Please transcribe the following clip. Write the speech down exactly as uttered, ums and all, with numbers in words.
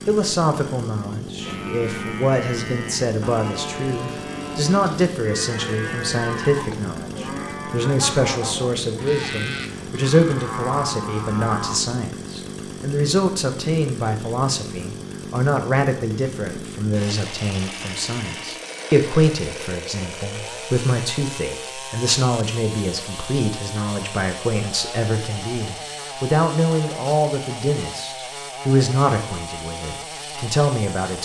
Philosophical knowledge, if what has been said above is true, does not differ essentially from scientific knowledge. There is no special source of wisdom which is open to philosophy but not to science, and the results obtained by philosophy are not radically different from those obtained from science. Be acquainted, for example, with my toothache, and this knowledge may be as complete as knowledge by acquaintance ever can be, without knowing all that the dentist, who is not acquainted with it, can tell me about its